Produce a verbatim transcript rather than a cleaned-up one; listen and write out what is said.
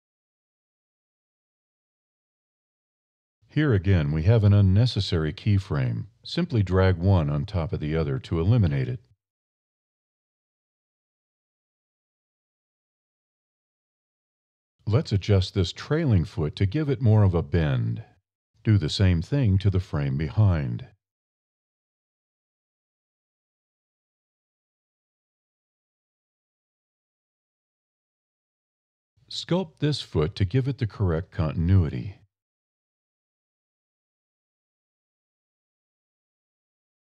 Here again we have an unnecessary keyframe. Simply drag one on top of the other to eliminate it. Let's adjust this trailing foot to give it more of a bend. Do the same thing to the frame behind. Sculpt this foot to give it the correct continuity.